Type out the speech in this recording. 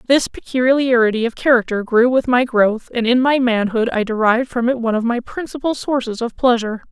This peculiarity of character grew with my growth, and in my manhood I derived from it one of my principal sources of pleasure.